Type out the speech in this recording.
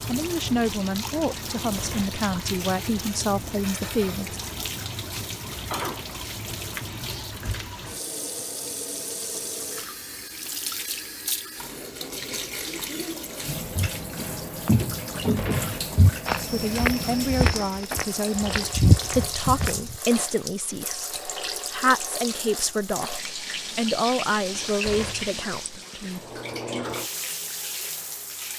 An English nobleman ought to hunt in the county where he himself owns the field. With a young embryo bride to his own mother's cheek. The talking instantly ceased. Hats and capes were doffed, and all eyes were raised to the count.